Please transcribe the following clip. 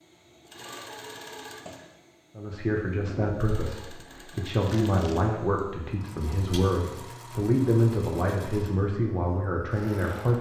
I was here for just that purpose. It shall be my life work to teach them His word, to lead them into the light of His mercy while we are training their hearts